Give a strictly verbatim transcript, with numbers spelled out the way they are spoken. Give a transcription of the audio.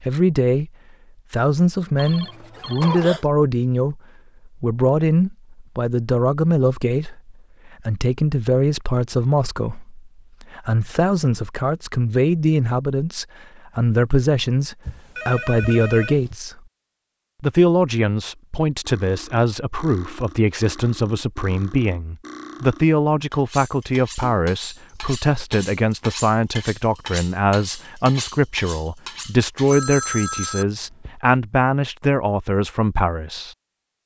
Every day, thousands of men wounded at Borodino were brought in by the Dorogomiloff Gate and taken to various parts of Moscow, and thousands of carts conveyed the inhabitants and their possessions out by the other gates. The theologians point to this as a proof of the existence of a supreme being. The theological faculty of Paris protested against the scientific doctrine as unscriptural, destroyed their treatises, and banished their authors from Paris.